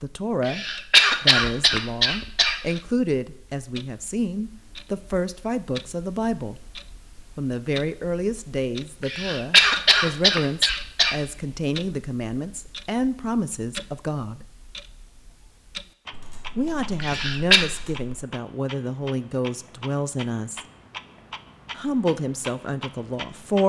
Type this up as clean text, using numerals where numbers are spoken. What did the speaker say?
The Torah, that is, the law, included, as we have seen, the first 5 books of the Bible. From the very earliest days, the Torah was reverenced as containing the commandments and promises of God. We ought to have no misgivings about whether the Holy Ghost dwells in us, humbled himself under the law,